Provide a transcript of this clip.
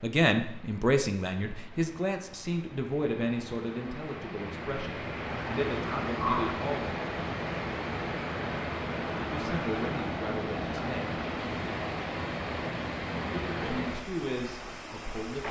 Again, embracing Lanyard, his glance seemed devoid of any sort of intelligible expression, and yet the topic nearly appalled him. He seemed relieved rather than dismayed. "What the thing is true is, a prolific